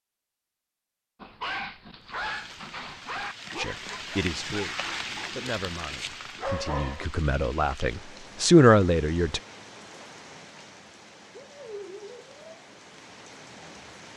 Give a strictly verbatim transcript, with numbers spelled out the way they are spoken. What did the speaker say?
It is true. But never mind, continued Cucumetto, laughing. Sooner or later, your turn.